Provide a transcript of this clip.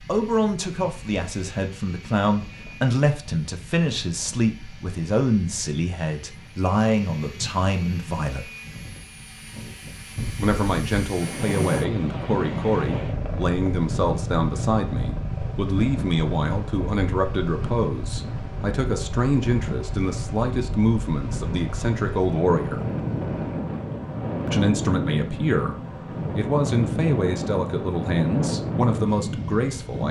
Oberon took off the ass's head from the clown and left him to finish his sleep with his own silly head lying on the thyme and violet. Whenever my gentle Play Away and Cory Cory, laying themselves down beside me, would leave me a while to uninterrupted repose, I took a strange interest in the slightest movements of the eccentric old warrior. Such an instrument may appear, it was in Feyaway's delicate little hands one of the most graceful